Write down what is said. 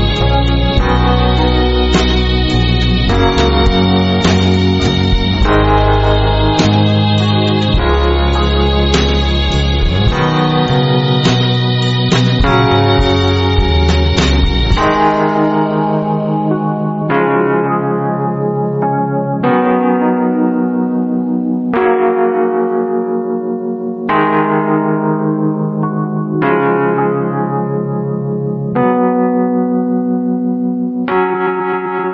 (no speech)